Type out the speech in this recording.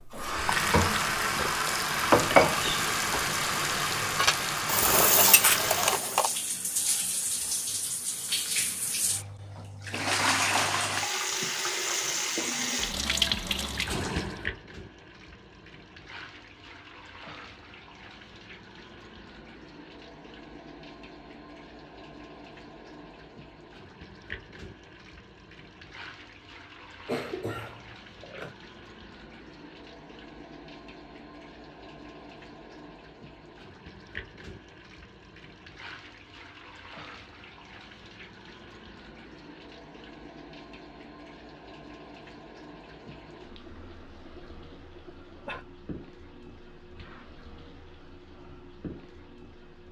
(no speech)